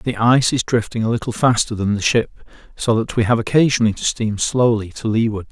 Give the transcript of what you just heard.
The ice is drifting a little faster than the ship, so that we have occasionally to steam slowly to leeward.